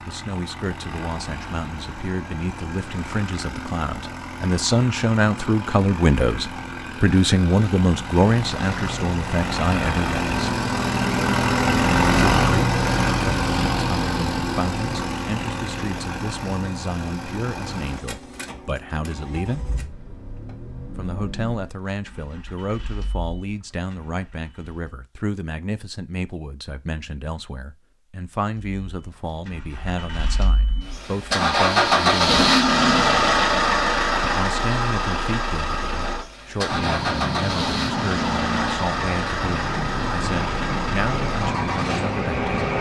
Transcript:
The snowy skirts of the Wasatch Mountains appeared beneath the lifting fringes of the clouds, and the sun shone out through colored windows, producing one of the most glorious after-storm effects I ever witnessed. Fountains enters the streets of this Mormon Zion pure as an angel. But how does it leave it? From the hotel at the ranch village, the road to the fall leads down the right bank of the river, through the magnificent maple woods I've mentioned elsewhere, and fine views of the fall may be had on that side, both from above and below. While standing at their feet the other day, shortly after my never-been excursion on the salt waves of Blue, I said, now I shall have another baptism.